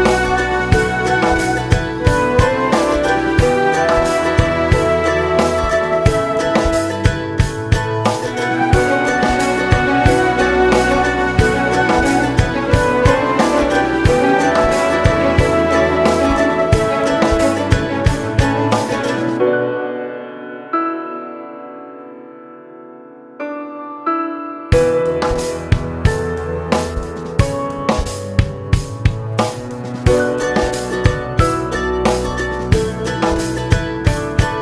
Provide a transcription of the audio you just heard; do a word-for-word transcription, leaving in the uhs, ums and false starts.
(no speech)